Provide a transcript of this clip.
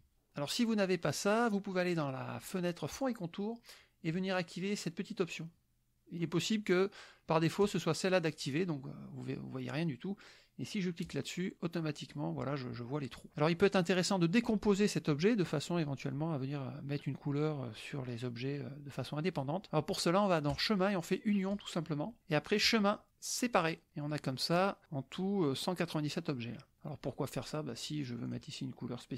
Alors si vous n'avez pas ça, vous pouvez aller dans la fenêtre fond et contour et venir activer cette petite option. Il est possible que par défaut ce soit celle-là d'activer, donc vous voyez rien du tout. Et si je clique là-dessus, automatiquement, voilà, je vois les trous. Alors il peut être intéressant de décomposer cet objet de façon éventuellement à venir mettre une couleur sur les objets de façon indépendante. Alors pour cela, on va dans chemin et on fait union tout simplement. Et après chemin séparé. Et on a comme ça en tout 197 objets. Alors pourquoi faire ça? Si je veux mettre ici une couleur spéciale,